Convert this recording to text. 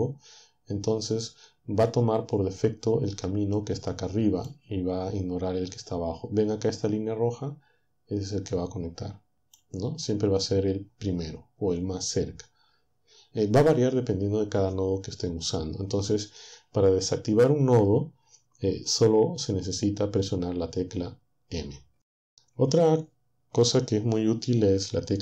entonces va a tomar por defecto el camino que está acá arriba y va a ignorar el que está abajo. Ven acá esta línea roja, ese es el que va a conectar, ¿no? Siempre va a ser el primero o el más cerca. Va a variar dependiendo de cada nodo que estén usando. Entonces, para desactivar un nodo, solo se necesita presionar la tecla M. Otra cosa que es muy útil es la tecla